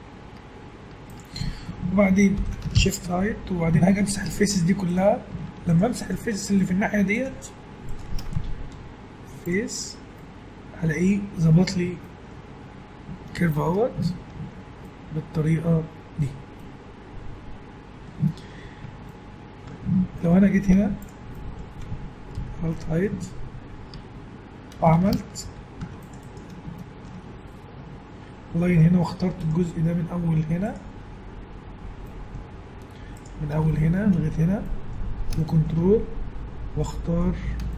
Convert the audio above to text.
وبعدين شيفت رايت، وبعدين هاجي امسح الفيسز دي كلها. لما امسح الفيسز اللي في الناحيه ديت فيس هلاقيه ظبط لي كيرف اهوت بالطريقه دي. لو انا جيت هنا عملت هايد وعملت لاين هنا واخترت الجزء ده من اول هنا لغايه هنا، وكنترول واختار